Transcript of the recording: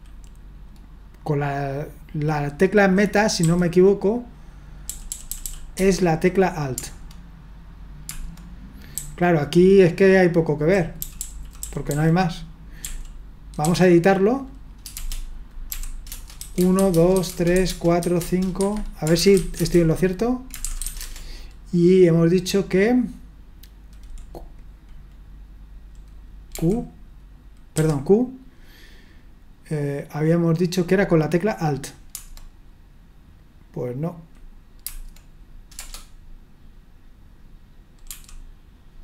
con la tecla meta, si no me equivoco, es la tecla Alt. Claro, aquí es que hay poco que ver, porque no hay más. Vamos a editarlo. 1, 2, 3, 4, 5. A ver si estoy en lo cierto. Y hemos dicho que Q. Habíamos dicho que era con la tecla Alt. Pues no.